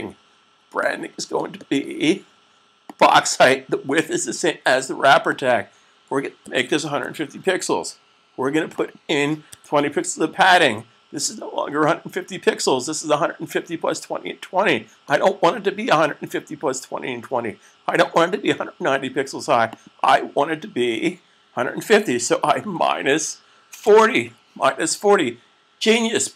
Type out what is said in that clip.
branding is going to be bauxite. The width is the same as the wrapper tag. We're going to make this 150 pixels. We're going to put in 20 pixels of padding. This is no longer 150 pixels. This is 150 plus 20 and 20. I don't want it to be 150 plus 20 and 20. I don't want it to be 190 pixels high. I want it to be 150. So I minus 40. Minus 40. Genius.